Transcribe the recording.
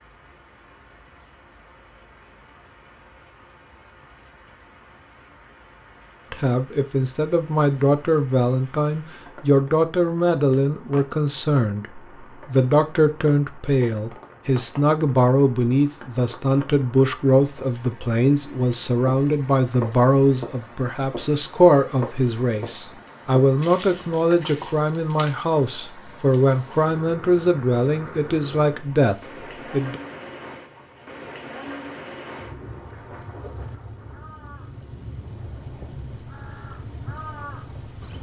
Have if instead of my daughter Valentine, your daughter Madeline were concerned. The doctor turned pale. His snug burrow beneath the stunted bush growth of the plains was surrounded by the burrows of perhaps a score of his race. I will not acknowledge a crime in my house, for when crime enters a dwelling, it is like death.